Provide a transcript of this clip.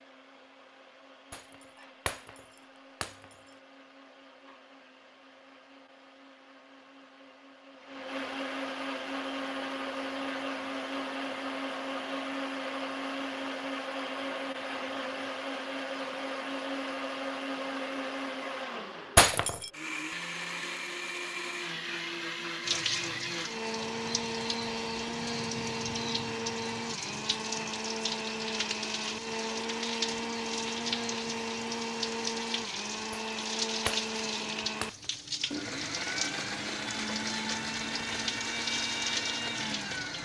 (no speech)